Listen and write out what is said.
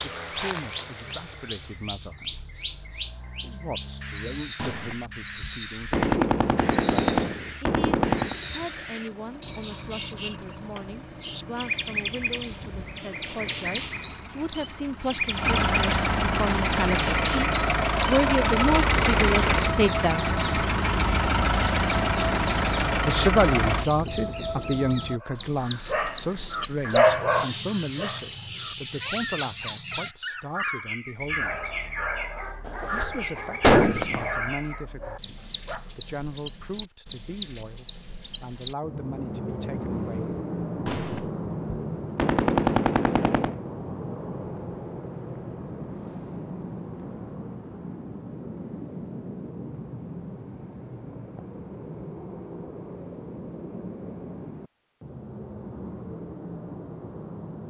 This poor exasperated Mazarin. What strange diplomatic proceedings? Indeed, had anyone, on a flushy winter's morning, glanced from a window into the said courtyard, would have seen Pushkin cylinders performing salad with feet, worthy of the most vigorous stage dancers. The Chevalier darted at the young Duke a glance so strange and so malicious that the Comte de la Fère quite started on beholding it. This was effected in spite of many difficulties. The general proved to be loyal and allowed the money to be taken away.